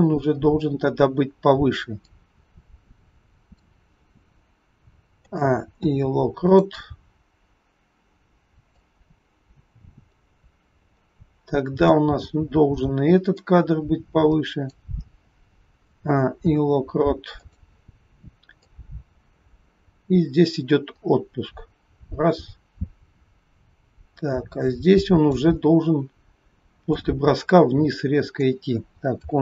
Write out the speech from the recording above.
Он уже должен тогда быть повыше. И lockrot. Тогда у нас должен и этот кадр быть повыше. И lockrot. И здесь идет отпуск. Раз. Так, а здесь он уже должен после броска вниз резко идти. Так,